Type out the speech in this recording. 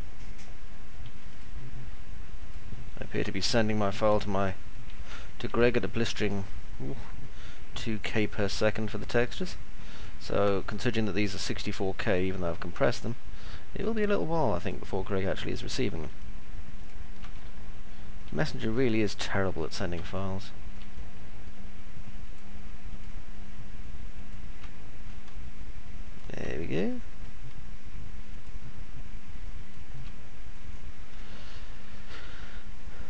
I appear to be sending my file to Greg at a blistering 2K per second for the textures. So considering that these are 64K, even though I've compressed them, it will be a little while, I think, before Greg actually is receiving them. Messenger really is terrible at sending files. There we go.